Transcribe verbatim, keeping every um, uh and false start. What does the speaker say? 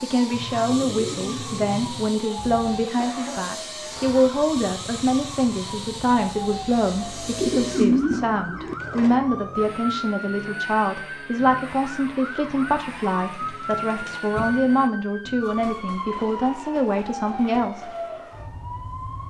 He can be shown a whistle, then, when it is blown behind his back, he will hold up as many fingers as the times it was blown, if he perceives the sound. Remember that the attention of a little child is like a constantly flitting butterfly that rests for only a moment or two on anything before dancing away to something else.